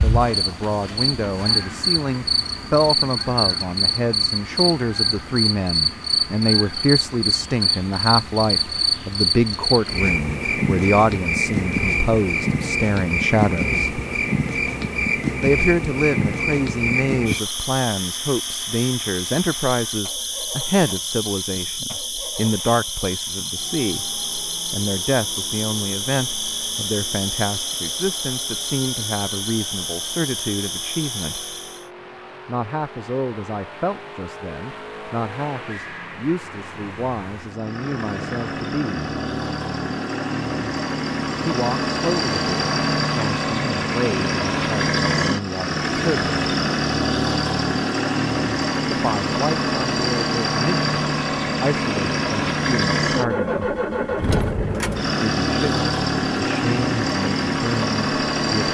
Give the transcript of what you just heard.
The light of a broad window under the ceiling fell from above on the heads and shoulders of the three men, and they were fiercely distinct in the half-light of the big courtroom, where the audience seemed composed of staring shadows. They appeared to live in a crazy maze of plans, hopes, dangers, enterprises ahead of civilization, in the dark places of the sea, and their death was the only event of their fantastic existence that seemed to have a reasonable certitude of achievement. Not half as old as I felt just then, not half as uselessly wise as I knew myself to be. He walked slowly a bit, almost in a wave in the water. The 5 lights on board were midnight, isolated from the human cargo. The ship, the shame and the burning, the